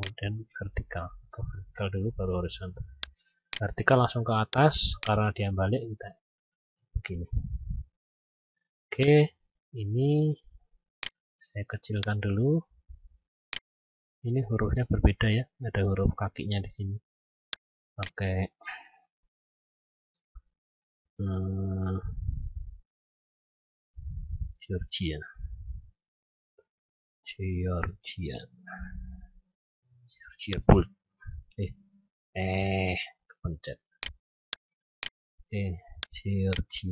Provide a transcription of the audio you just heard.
kemudian vertikal dulu baru horizontal. Vertikal langsung ke atas, karena dia balik kita begini. Oke, ini saya kecilkan dulu. Ini hurufnya berbeda ya, ada huruf kakinya di sini. Pakai Georgia. Bold. Kepencet. Georgia.